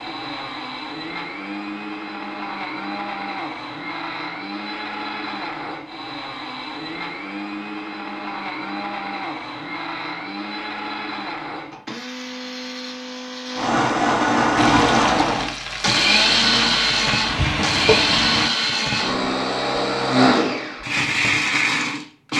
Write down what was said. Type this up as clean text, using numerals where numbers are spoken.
(no speech)